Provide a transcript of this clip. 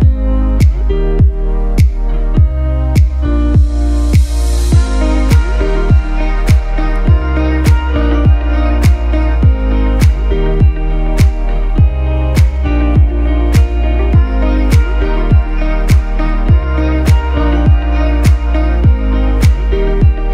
(no speech)